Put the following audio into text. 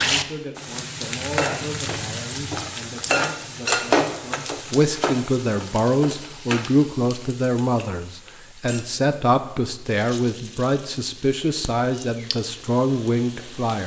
also that wants the mall, or the gallery, and the parks that once whisked into their burrows or drew close to their mothers, and set up to stare with bright suspicious eyes at the strong-winged flyer.